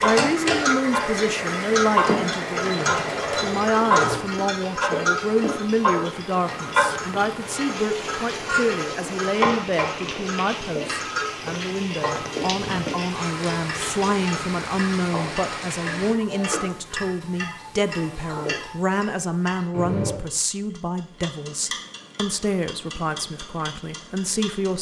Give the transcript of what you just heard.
By reason of the moon's position, no light entered the room, and my eyes, from long watching, were grown familiar with the darkness, and I could see Bert quite clearly as he lay in the bed between my post and the window. On and on I ran, flying from an unknown, but, as a warning instinct told me, deadly peril. Ran as a man runs, pursued by devils. "Downstairs," replied Smith quietly, "and see for yourself."